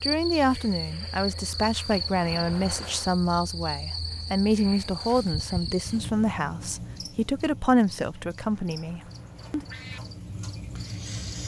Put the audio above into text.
During the afternoon, I was dispatched by Granny on a message some miles away, and meeting Mr. Hawdon some distance from the house, he took it upon himself to accompany me.